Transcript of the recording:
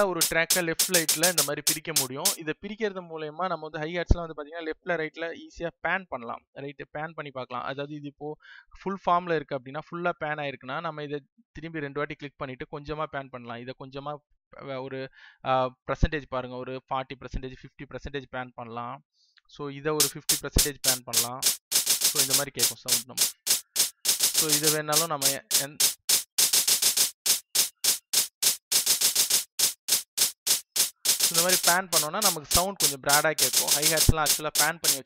ஒரு ட்ராக்கை லெஃப்ட் ரைட்டில் இந்த மாதிரி பிரிக்க முடியும். இதை பிரிக்கிறது மூலயமா நம்ம வந்து ஹைஹேட்ஸ்லாம் வந்து பார்த்தீங்கன்னா லெஃப்டில் ரைட்டில் ஈஸியாக பேன் பண்ணலாம். ரைட்டு பேன் பண்ணி பார்க்கலாம். அதாவது இது இப்போது ஃபுல் ஃபார்மில் இருக்குது அப்படின்னா, ஃபுல்லாக பேன் ஆயிருக்குன்னா நம்ம இதை திரும்பி 2 வாட்டி கிளிக் பண்ணிவிட்டு கொஞ்சமாக பேன் பண்ணலாம். இதை கொஞ்சமாக ஒரு பர்சன்டேஜ் பாருங்கள், ஒரு 40%, 50% பேன் பண்ணலாம். ஸோ இதை ஒரு 50% பேன் பண்ணலாம். ஸோ இந்த மாதிரி கேட்கும் சவுண்ட் நம்ம. ஸோ இதை வேணாலும் நம்ம இந்த மாதிரி பேன் பண்ணோன்னா நமக்கு சவுண்ட் கொஞ்சம் ப்ராடாக கேட்கும். ஹைஹேட்ஸ்லாம் ஆக்சுவலாக பேன் பண்ணி